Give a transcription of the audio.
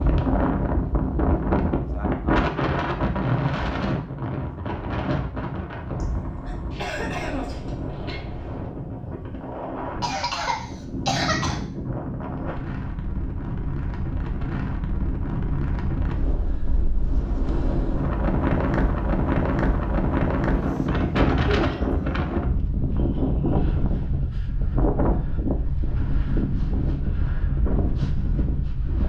(no speech)